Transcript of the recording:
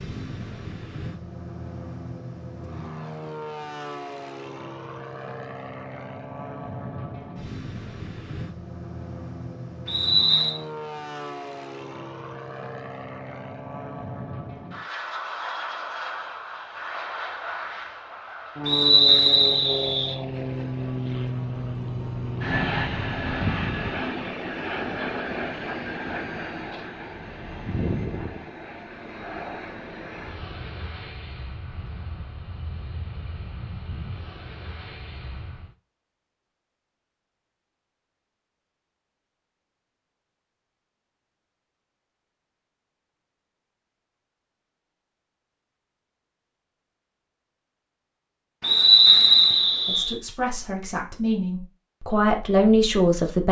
To express her exact meaning. Quiet, lonely shores of the